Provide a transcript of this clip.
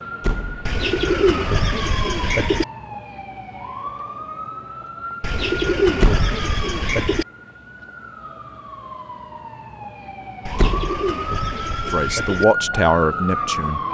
The watchtower of Neptune.